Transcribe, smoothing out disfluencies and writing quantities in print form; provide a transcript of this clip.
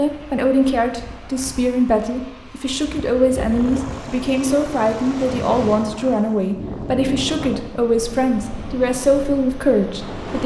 When Odin carried this spear in battle, if he shook it over his enemies, they became so frightened that they all wanted to run away. But if he shook it over his friends, they were so filled with courage